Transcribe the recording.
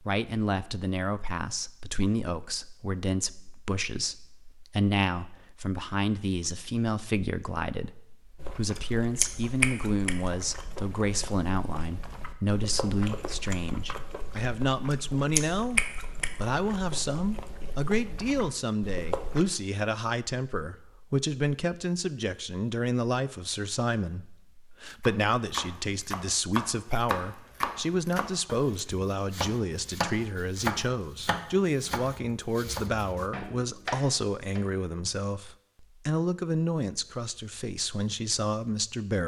Right and left of the narrow pass between the oaks were dense bushes, and now, from behind these, a female figure glided, whose appearance, even in the gloom, was, though graceful in outline, noticeably strange. I have not much money now, but I will have some. A great deal someday. Lucy had a high temper, which had been kept in subjection during the life of Sir Simon. But now that she had tasted the sweets of power, she was not disposed to allow Julius to treat her as he chose. Julius, walking towards the bower, was also angry with himself, and a look of annoyance crossed her face when she saw Mr. Barrow.